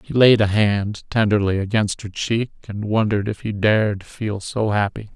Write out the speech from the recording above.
He laid a hand tenderly against her cheek and wondered if he dared feel so happy.